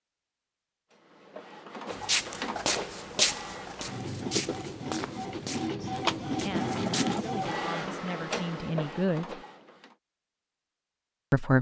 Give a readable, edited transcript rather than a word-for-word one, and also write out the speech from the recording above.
And this never came to any good.